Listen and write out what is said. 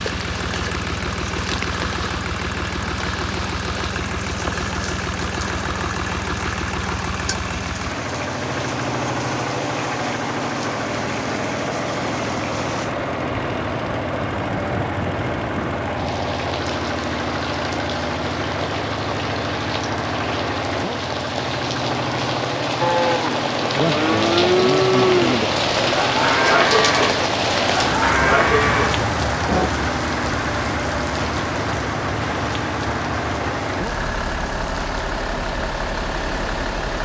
(no speech)